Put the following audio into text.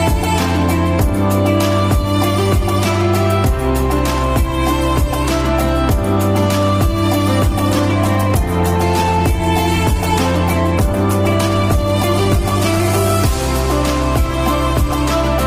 (no speech)